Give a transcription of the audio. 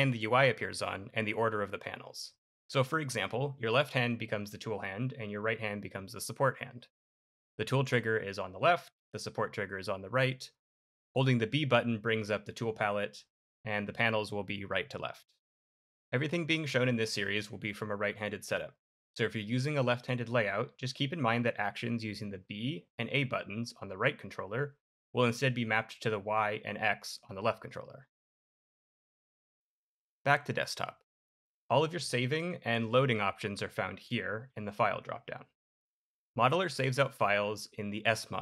hand the UI appears on, and the order of the panels. So for example, your left hand becomes the tool hand, and your right hand becomes the support hand. The tool trigger is on the left, the support trigger is on the right. Holding the B button brings up the tool palette, and the panels will be right to left. Everything being shown in this series will be from a right-handed setup. So if you're using a left-handed layout, just keep in mind that actions using the B and A buttons on the right controller will instead be mapped to the Y and X on the left controller. Back to desktop. All of your saving and loading options are found here in the File dropdown. Modeler saves out files in the S mod